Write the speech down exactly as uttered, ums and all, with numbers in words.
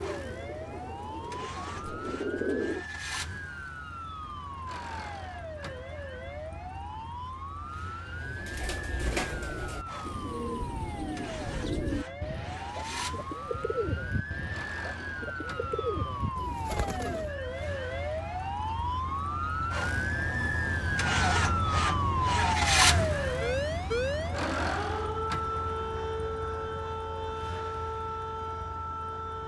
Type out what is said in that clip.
(no speech)